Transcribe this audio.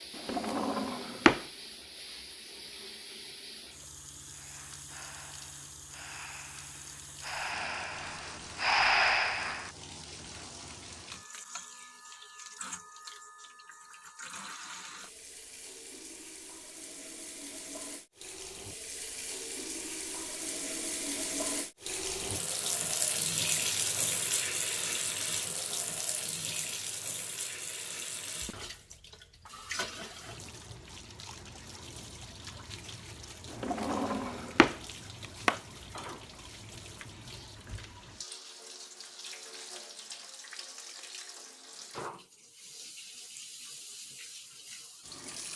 (no speech)